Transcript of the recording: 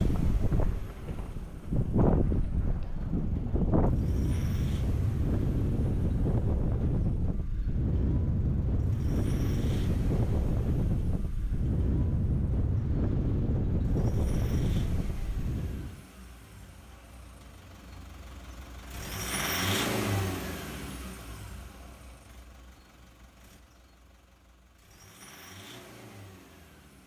(no speech)